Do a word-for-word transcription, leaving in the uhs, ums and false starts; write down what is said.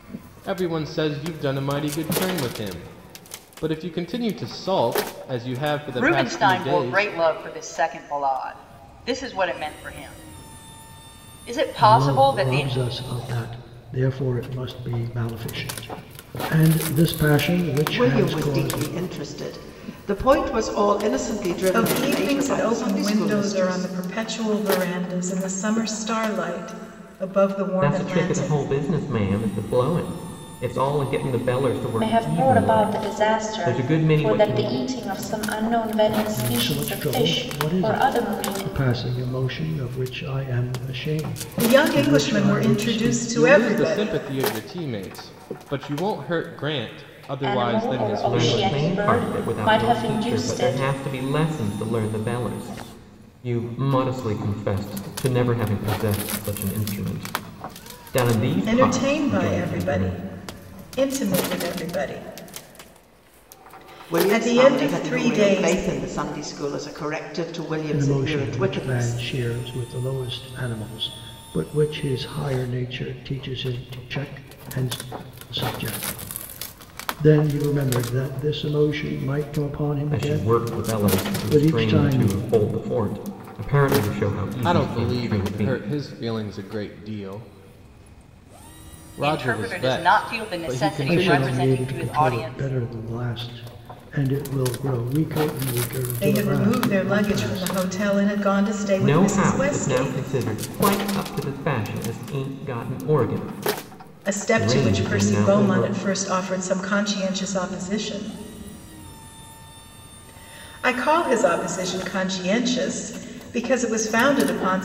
Everyone says you've done a mighty good turn with him. But if you continue to sulk, as you have for the past few days... Rubinstein bore great love for this second Ballade. This is what it meant for him. Is it possible that the... Love robs us of that, therefore it must be maleficent. And this passion which William has was caused... deeply interested. The point was all innocently driven... Of evenings at open windows or on the perpetual verandas in the summer starlight above the warm Atlantic. That's the trick of the whole business, ma'am, is the blowing. It's all in getting the bellers to work. May have brought about the disaster, There's a good many for that the eating of some unknown venomous species so of trouble. fish or other marine... A passing emotion of which I am ashamed. The young Englishmen were introduced to everybody. You lose the sympathy of your teammates, but you won't hurt Grant, otherwise than his friends. Part of it without might have induced it. But there have to be lessons to learn the bellers. You modestly confessed to never having possessed such an instrument. Down in these Entertained by everybody. Intimate with everybody. William's At the end of three days, faith in the Sunday school as a corrective to William's inherent wickedness. Man shares with the lowest animals, but which his higher nature teaches him to check and subject. Then he remembered that this emotion might come upon him again. I should work with Ellen to restrain to hold the fort. Apparently to show how easy I don't believe it would hurt his feelings a great deal. Roger was vexed, does not feel the necessity of representing to his audience. Better than the last, and it will grow weaker and weaker. They had removed their luggage from the hotel and had gone to stay with no Missus Westgate. No house is now considered quite up to the fashion as ain't gotten Oregon. A step to which Percy Beaumont at first offered some conscientious opposition. I call his opposition conscientious because it was founded upon